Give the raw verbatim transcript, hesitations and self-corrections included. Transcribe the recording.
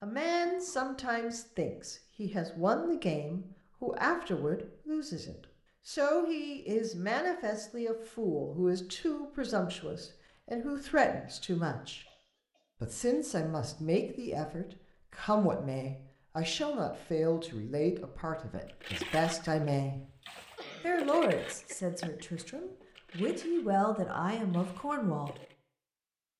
A man sometimes thinks he has won the game who afterward loses it. So he is manifestly a fool who is too presumptuous and who threatens too much. But since I must make the effort, come what may, I shall not fail to relate a part of it as best I may. Fair lords, said Sir Tristram, wit ye well that I am of Cornwall.